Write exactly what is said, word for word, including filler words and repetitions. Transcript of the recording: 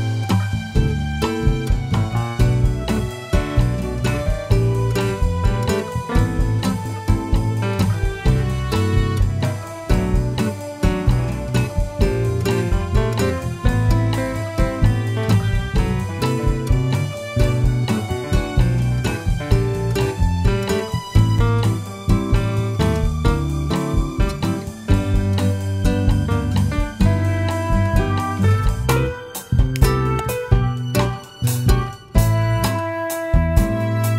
(no speech)